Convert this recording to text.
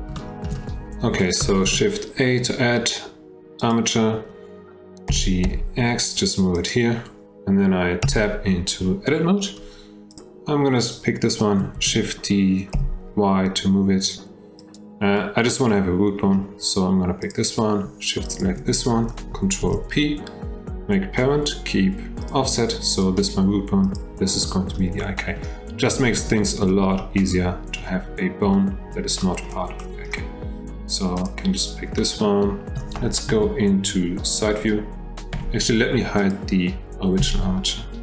Okay, so Shift A to add armature, GX, just move it here, and then I tap into edit mode. I'm gonna pick this one, Shift T, Y to move it. I just want to have a root bone, so I'm gonna pick this one, Shift select this one, Control P, make parent, keep offset, so this is my root bone, this is going to be the IK. Just makes things a lot easier to have a bone that is not part of the IK. So I can just pick this one. Let's go into side view. Actually, let me hide the original armature.